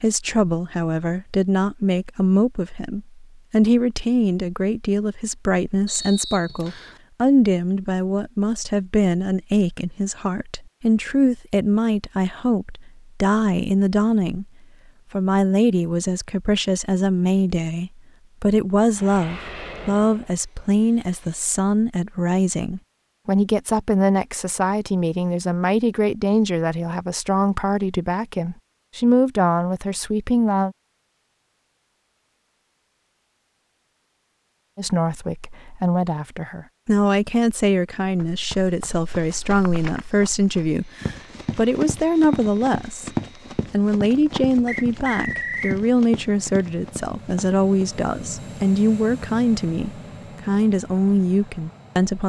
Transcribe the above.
His trouble, however, did not make a mope of him, and he retained a great deal of his brightness and sparkle, undimmed by what must have been an ache in his heart. In truth, it might, I hoped, die in the dawning, for my lady was as capricious as a May-day. But it was love, love as plain as the sun at rising. When he gets up in the next society meeting, there's a mighty great danger that he'll have a strong party to back him. She moved on with her sweeping love. Miss Northwick, and went after her. No, I can't say your kindness showed itself very strongly in that first interview, but it was there nevertheless. And when Lady Jane led me back, your real nature asserted itself, as it always does, and you were kind to me, kind as only you can. Bent upon